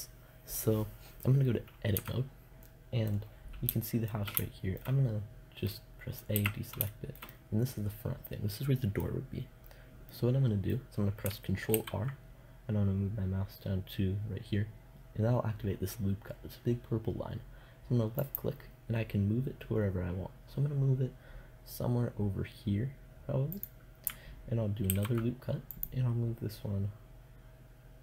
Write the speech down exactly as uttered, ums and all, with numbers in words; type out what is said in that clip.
So I'm gonna go to edit mode, and you can see the house right here. I'm gonna just press A, deselect it, and this is the front thing. This is where the door would be. So what I'm gonna do is I'm gonna press Control R, and I'm gonna move my mouse down to right here, and that'll activate this loop cut, this big purple line. So I'm gonna left click, and I can move it to wherever I want. So I'm gonna move it somewhere over here, probably, and I'll do another loop cut, and I'll move this one